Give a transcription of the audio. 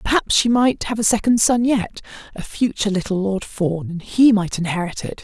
Perhaps she might have a second son yet, a future little Lord Fawn, and he might inherit it.